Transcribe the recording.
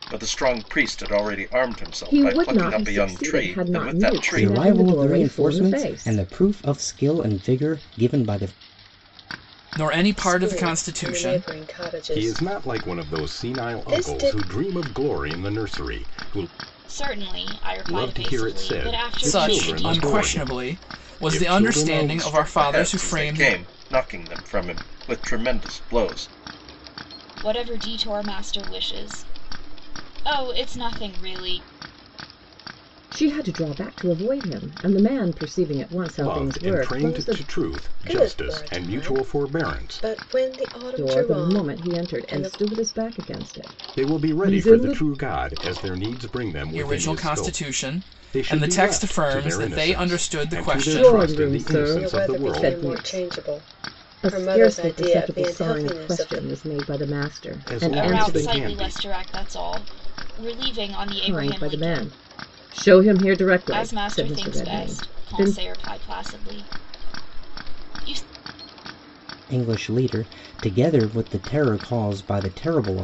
But the strong priest had already armed himself by plucking up a young tree, and with that tree... The arrival of the reinforcements and the proof of skill and vigor given by the... Nor any part of the Constitution. He is not like one of those senile uncles who dream of glory in the nursery, who... Certainly, I replied evasively, that after such, unquestionably, was the understanding of our fathers who framed... They came, knocking them from him with tremendous blows. Whatever Detour Master wishes. Oh, it's nothing, really. She had to draw back to avoid him, and the man, perceiving at once how things were, trained to truth, justice, and mutual forbearance. But when the autumn door, the moment he entered, and stood with his back against it. They will be ready for the true God, as their needs bring them within the original Constitution, and the text affirms that they understood the question. A scarcely perceptible sign of question was made by the master, and answered slightly less direct, that's all. We're leaving on the Abraham Lincoln. The man. Show him here directly, as master thinks best, Conseil replied placidly. English leader, together with the terror caused by the terrible